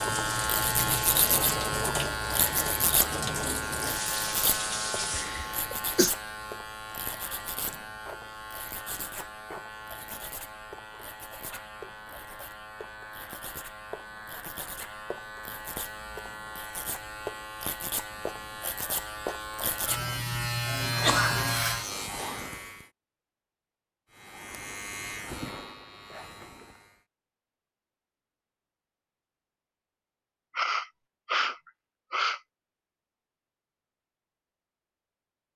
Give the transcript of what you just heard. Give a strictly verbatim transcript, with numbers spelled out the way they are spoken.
(no speech)